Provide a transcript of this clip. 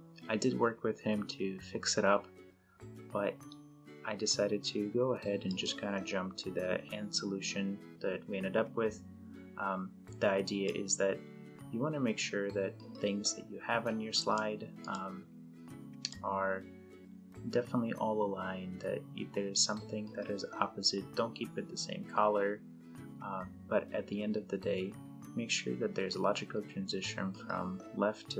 I did work with him to fix it up, but I decided to go ahead and just kind of jump to the end solution that we ended up with. The idea is that you want to make sure that things that you have on your slide are definitely all aligned, that if there is something that is opposite, don't keep it the same color, but at the end of the day, make sure that there's a logical transition from left to